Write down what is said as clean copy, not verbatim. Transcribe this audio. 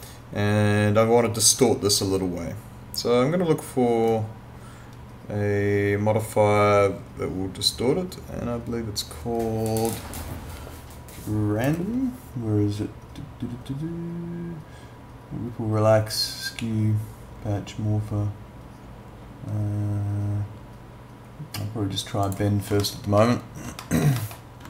and I want to distort this a little way. So I'm going to look for a modifier that will distort it, and I believe it's called random. Where is it? Ripple, relax, skew, patch, morpher. I'll probably just try bend first at the moment.